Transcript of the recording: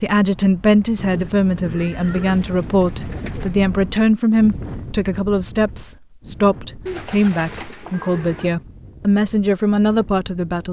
The adjutant bent his head affirmatively and began to report, but the Emperor turned from him, took a couple of steps, stopped, came back, and called Bethia. A messenger from another part of the battle